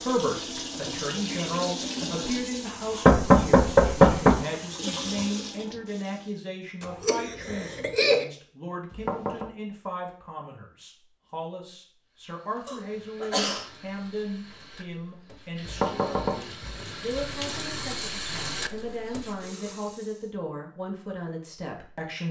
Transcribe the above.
Herbert, Attorney General, appeared in the House of Peers, in His Majesty's name entered an accusation of high treason against Lord Kimbolton and 5 commoners, Hollis, Sir Arthur Hazelrigg, Hampden, Pym, and Stroke. They were passing a second attack, and Madame Vine had halted at the door, 1 foot on its step. Action